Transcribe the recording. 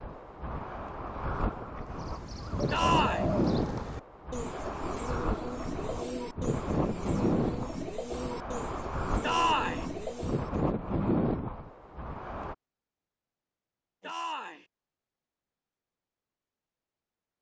Die!